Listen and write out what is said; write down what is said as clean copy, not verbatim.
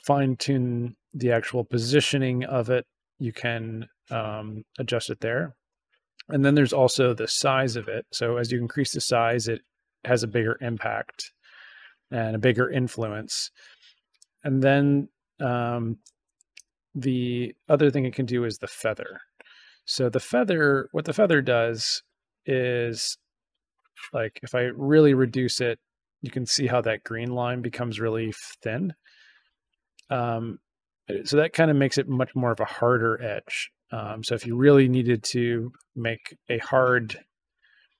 fine tune the actual positioning of it, you can adjust it there. And then there's also the size of it. So as you increase the size, it has a bigger impact and a bigger influence. And then the other thing it can do is the feather. So the feather, what the feather does is, like, if I really reduce it, you can see how that green line becomes really thin. So that kind of makes it much more of a harder edge. So if you really needed to make a hard